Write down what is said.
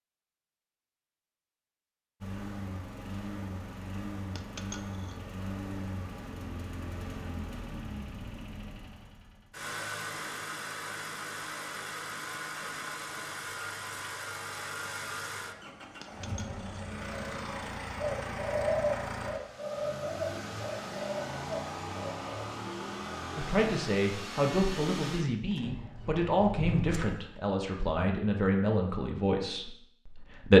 I tried to say, "How doth the little busy bee?" but it all came different, Alice replied in a very melancholy voice.